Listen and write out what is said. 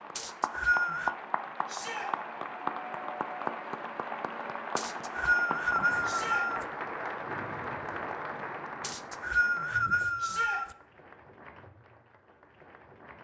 (no speech)